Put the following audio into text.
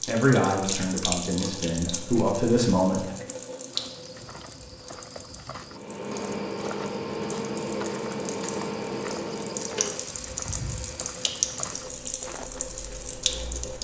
Every eye was turned upon Phineas Finn, who up to this moment